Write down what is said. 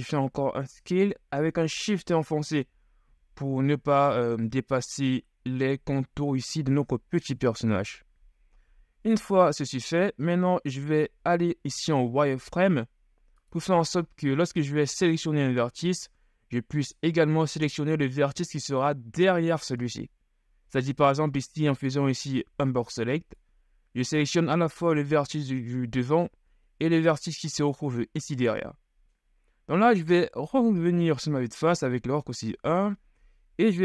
Je fais encore un scale avec un shift enfoncé pour ne pas dépasser les contours ici de notre petit personnage. Une fois ceci fait, maintenant je vais aller ici en wireframe pour faire en sorte que lorsque je vais sélectionner un vertice, je puisse également sélectionner le vertice qui sera derrière celui-ci. C'est-à-dire par exemple ici en faisant ici Umber Select, je sélectionne à la fois le vertice du devant et le vertice qui se retrouve ici derrière. Donc là je vais revenir sur ma vue de face avec le arc aussi 1 et je vais